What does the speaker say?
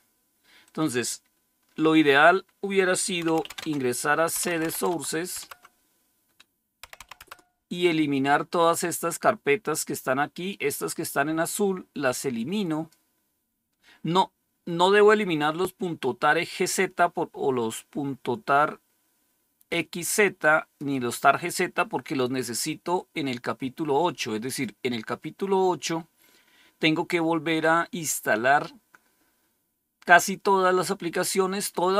Entonces, lo ideal hubiera sido ingresar a CD Sources y eliminar todas estas carpetas que están aquí. Estas que están en azul las elimino. No debo eliminar los .tar.gz o los .tar.xz ni los tar.gz porque los necesito en el capítulo 8. Es decir, en el capítulo 8 tengo que volver a instalar casi todas las aplicaciones, todas